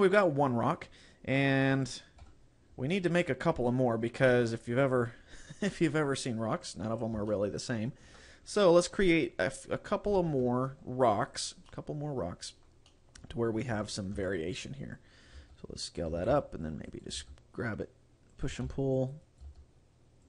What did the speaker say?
we've got one rock, and we need to make a couple of more because if you've ever seen rocks, none of them are really the same. So let's create a couple of more rocks, to where we have some variation here. So let's scale that up, and then maybe just grab it, push and pull.